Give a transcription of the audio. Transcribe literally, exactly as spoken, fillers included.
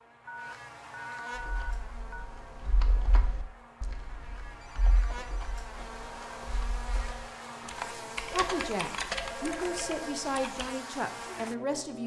Uncle Jack, you go sit beside Johnny Chuck, and the rest of you